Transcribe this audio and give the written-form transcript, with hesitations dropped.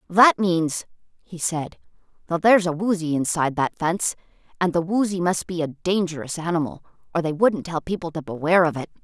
"That means," he said, "that there's a woozy inside that fence, and the woozy must be a dangerous animal, or they wouldn't tell people to beware of it."